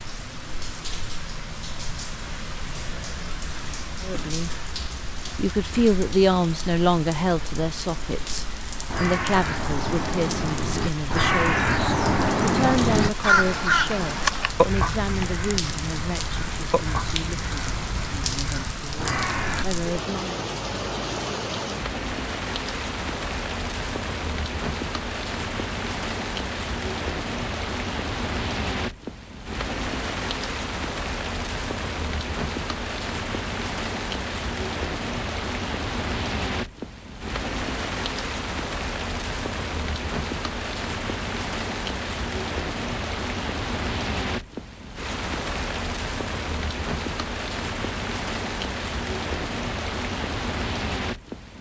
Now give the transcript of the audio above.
Horribly, you could feel that the arms no longer held to their sockets, and the clavicles were piercing the skin of the shoulders. He turned down the collar of his shirt and examined the wound in the wretched looking Sue Lipton lying against the wall, where there was blood.